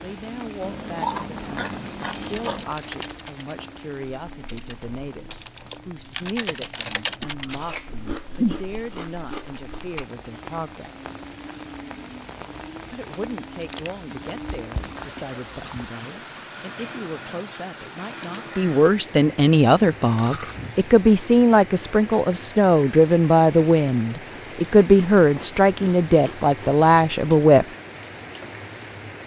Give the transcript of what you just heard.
They now walk back to the house, still objects of much curiosity to the natives, who sneered at them and mocked them, but dared not interfere with their progress. "But it wouldn't take long to get there," decided Button Bright, "and if we were close up it might not be worse than any other fog. It could be seen like a sprinkle of snow driven by the wind. It could be heard striking the deck like the lash of a whip."